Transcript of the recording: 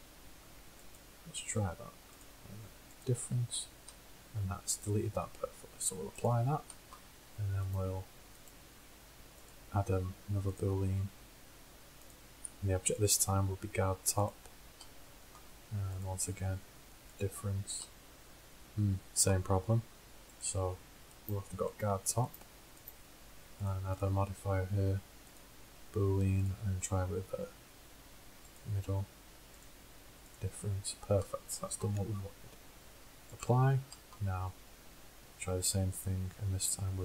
Let's try that. Difference, and that's deleted that perfectly. So we'll apply that, and then we'll add another boolean. And the object this time will be guard top, and once again difference. Same problem. So we'll have to go guard top and add a modifier here, boolean, and try with the middle difference. Perfect. That's done what we wanted. Apply. Now try the same thing, and this time we'll